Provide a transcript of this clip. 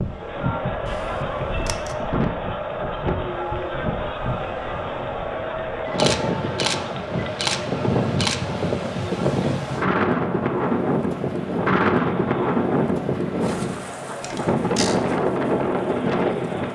(no speech)